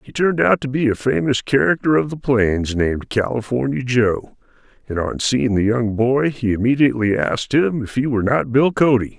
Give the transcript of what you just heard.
He turned out to be a famous character of the plains named California Joe, and on seeing the young boy, he immediately asked him if he were not Bill Cody.